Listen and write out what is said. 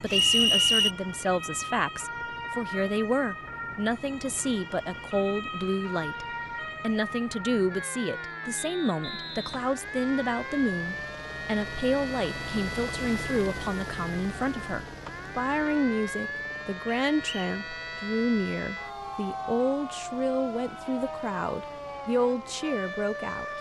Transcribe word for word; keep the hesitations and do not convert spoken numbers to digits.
but they soon asserted themselves as facts, for here they were, nothing to see but a cold blue light, and nothing to do but see it. The same moment, the clouds thinned about the moon, and a pale light came filtering through upon the common in front of her. Firing music, the grand tramp drew near. The old shrill went through the crowd. The old cheer broke out.